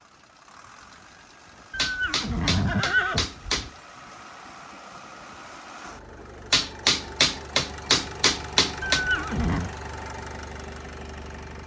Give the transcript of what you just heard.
(no speech)